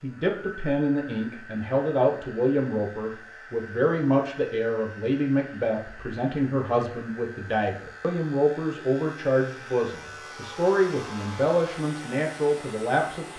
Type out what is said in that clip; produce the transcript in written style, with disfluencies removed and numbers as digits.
He dipped a pen in the ink and held it out to William Roper with very much the air of Lady Macbeth presenting her husband with the dagger. William Roper's overcharged bosom. The story with the embellishments natural to the lapse of